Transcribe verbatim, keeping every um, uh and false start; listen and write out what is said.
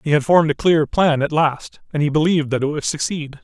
He had formed a clear plan at last, and he believed that it would succeed.